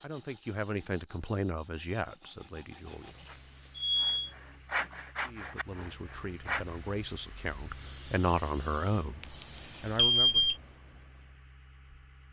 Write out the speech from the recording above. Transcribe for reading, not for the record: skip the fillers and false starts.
I don't think you have anything to complain of as yet, said Lady Julia. That Lily's retreat had been on Grace's account, and not on her own. And I remembered